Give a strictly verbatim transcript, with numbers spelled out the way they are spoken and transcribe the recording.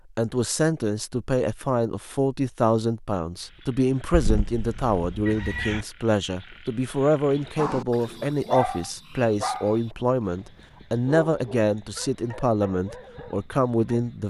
and was sentenced to pay a fine of forty thousand pounds, to be imprisoned in the Tower during the king's pleasure, to be forever incapable of any office, place or employment, and never again to sit in Parliament or come within the